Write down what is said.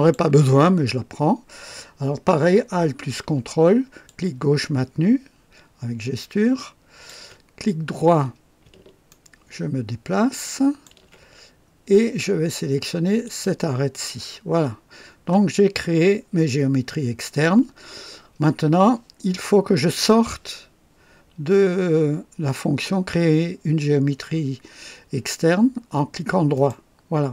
J'aurais pas besoin, mais je la prends. Alors pareil, Alt plus CTRL, clic gauche maintenu, avec gesture. Clic droit, je me déplace. Et je vais sélectionner cette arête-ci. Voilà. Donc j'ai créé mes géométries externes. Maintenant, il faut que je sorte de la fonction créer une géométrie externe en cliquant droit. Voilà.